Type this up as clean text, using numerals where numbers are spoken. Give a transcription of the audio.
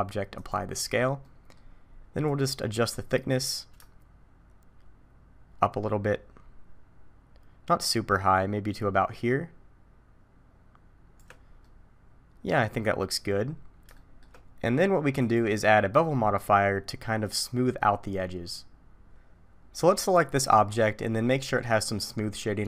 object, apply the scale. Then we'll just adjust the thickness up a little bit. Not super high, maybe to about here. Yeah, I think that looks good. And then what we can do is add a bevel modifier to kind of smooth out the edges. So let's select this object and then make sure it has some smooth shading